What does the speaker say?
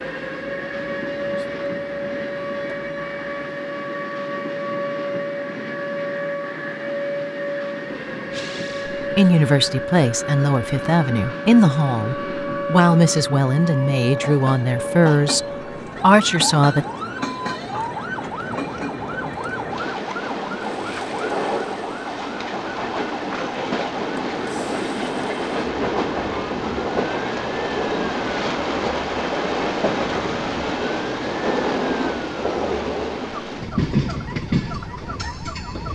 In University Place and Lower Fifth Avenue, in the hall, while Mrs. Welland and May drew on their furs, Archer saw that